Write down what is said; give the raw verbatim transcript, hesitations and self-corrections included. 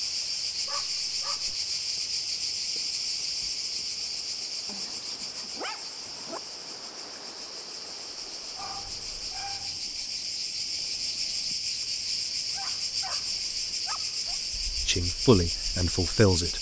Fully and fulfills it.